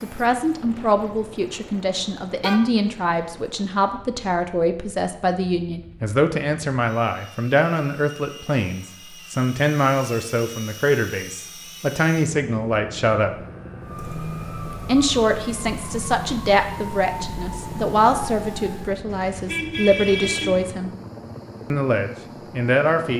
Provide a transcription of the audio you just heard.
The present and probable future condition of the Indian tribes which inhabit the territory possessed by the Union. As though to answer my lie, from down on the earthlit plains, some 10 miles or so from the crater base, a tiny signal light shot up. In short, he sinks to such a depth of wretchedness that while servitude brutalizes, liberty destroys him. On the ledge, and at our feet